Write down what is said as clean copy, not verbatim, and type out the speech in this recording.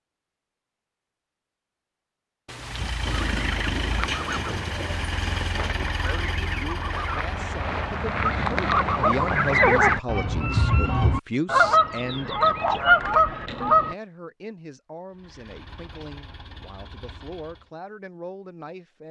The young husband's apologies were profuse and abject. Had her in his arms in a twinkling, while to the floor clattered and rolled a knife and